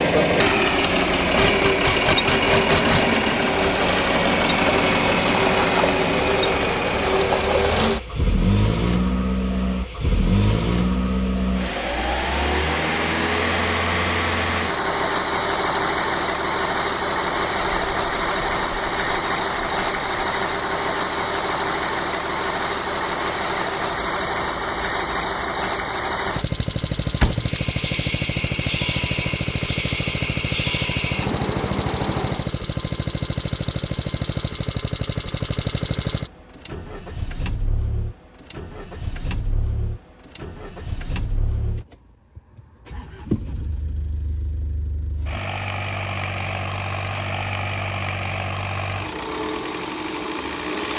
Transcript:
(no speech)